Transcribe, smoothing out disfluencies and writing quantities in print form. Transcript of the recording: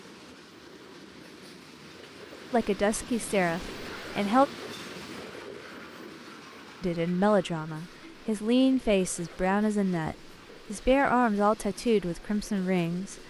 like a dusky seraph, and held in melodrama. His lean face is brown as a nut, his bare arms all tattooed with crimson rings,